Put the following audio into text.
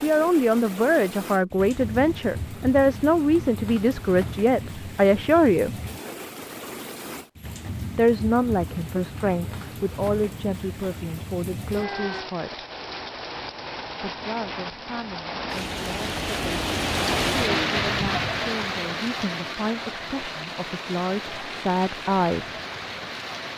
We are only on the verge of our great adventure, and there is no reason to be discouraged yet, I assure you. There is none like him for strength, with all his gentle perfume folded close to his heart. The drought and famine and long deepened the fine expression of his large, sad eyes.